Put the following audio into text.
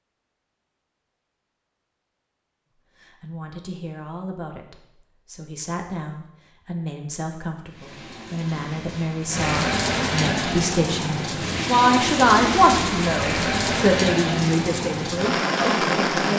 and wanted to hear all about it. So he sat down and made himself comfortable in a manner that Mary saw meant to be stationary. "Why should I want to know?" said Lady Henry, disdainfully.